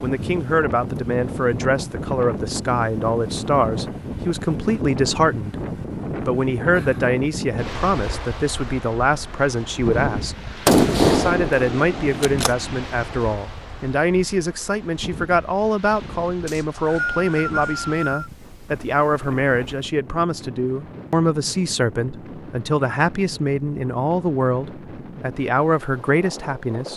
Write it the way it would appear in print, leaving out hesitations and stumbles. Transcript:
When the king heard about the demand for a dress the color of the sky and all its stars, he was completely disheartened. But when he heard that Dionysia had promised that this would be the last present she would ask, he decided that it might be a good investment after all. In Dionysia's excitement, she forgot all about calling the name of her old playmate, Labismena, at the hour of her marriage, as she had promised to do, in the form of a sea serpent, until the happiest maiden in all the world, at the hour of her greatest happiness,